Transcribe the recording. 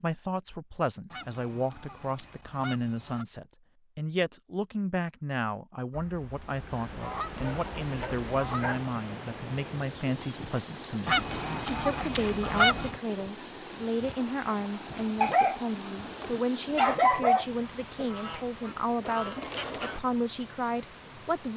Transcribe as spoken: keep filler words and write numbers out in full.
My thoughts were pleasant as I walked across the common in the sunset, and yet, looking back now, I wonder what I thought of, and what image there was in my mind that could make my fancies pleasant to me. She took the baby out of the cradle, laid it in her arms, and nursed it tenderly. But when she had disappeared, she went to the king and told him all about it, upon which he cried, "What does